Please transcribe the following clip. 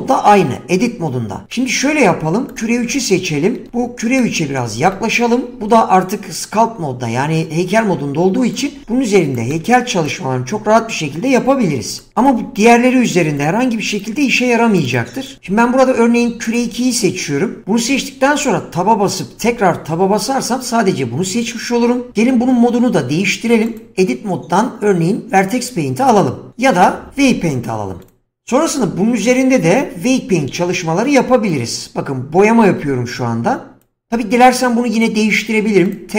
da aynı. Edit modunda. Şimdi şöyle yapalım. Küre 3'ü seçelim. Bu küre 3'e biraz yaklaşalım. Bu da artık Sculpt modda, yani heykel modunda olduğu için bunun üzerinde heykel çalışmalarını çok rahat bir şekilde yapabiliriz. Ama bu diğerleri üzerinde herhangi bir şekilde işe yaramayacaktır. Şimdi ben burada örneğin küre 2'yi seçiyorum. Bunu seçtikten sonra taba basıp tekrar taba basarsam sadece bunu seçmiş olurum. Gelin bunun modunu da değiştirelim. Edit moddan örneğin Vertex Paint'i alalım. Ya da Waypaint'i alalım. Sonrasında bunun üzerinde de Waypaint çalışmaları yapabiliriz. Bakın boyama yapıyorum şu anda. Tabi dilersen bunu yine değiştirebilirim.